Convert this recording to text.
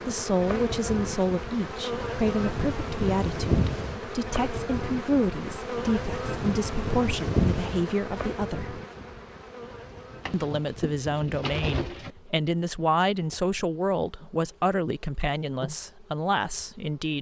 The soul, which is in the soul of each, craving a perfect beatitude, detects incongruities, defects, and disproportion in the behavior of the other. The limits of his own domain, and in this wide and social world was utterly companionless, unless, indeed,